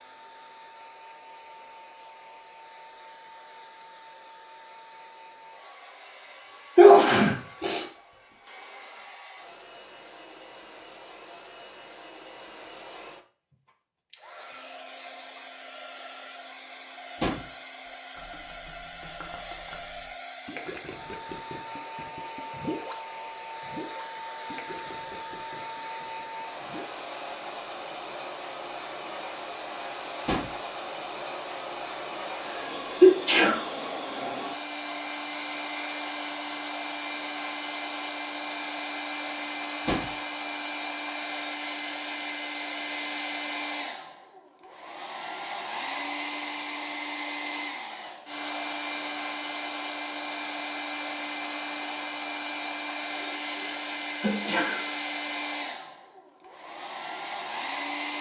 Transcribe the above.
(no speech)